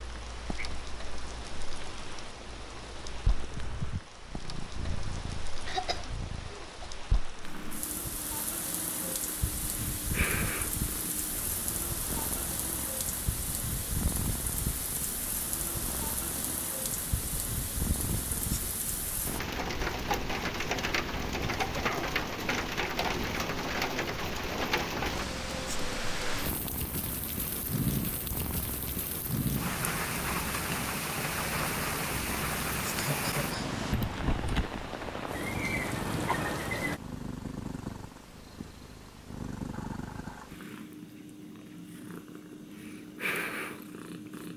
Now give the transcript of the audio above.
(no speech)